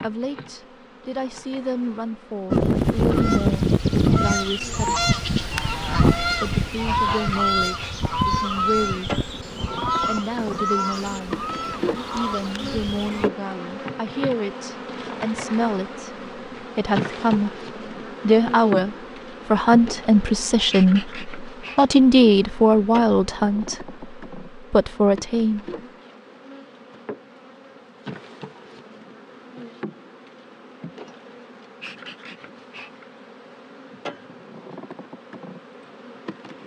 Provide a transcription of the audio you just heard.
Of late, did I see them run forth a little more than I was studying, but the fruit of their knowledge became weary, and now do they malign, even their morning valley. I hear it and smell it. It hath come, their hour, for hunt and procession, not indeed for a wild hunt, but for a tame.